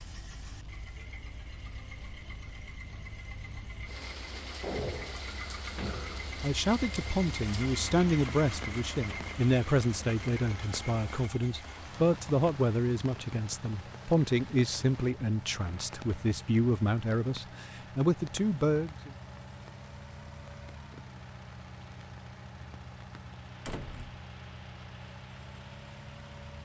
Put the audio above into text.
I shouted to Ponting, who was standing abreast of the ship. In their present state they don't inspire confidence, but the hot weather is much against them. Ponting is simply entranced with this view of Mount Erebus, and with the two bergs.